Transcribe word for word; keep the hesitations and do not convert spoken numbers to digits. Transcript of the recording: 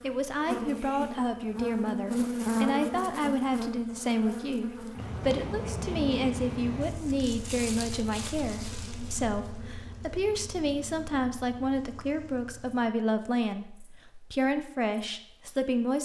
It was I who brought up your dear mother, and I thought I would have to do the same with you. But it looks to me as if you wouldn't need very much of my care. So, appears to me sometimes like one of the clear brooks of my beloved land, pure and fresh, slipping moist